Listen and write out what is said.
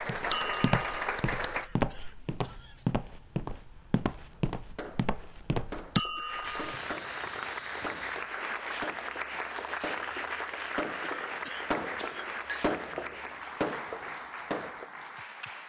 (no speech)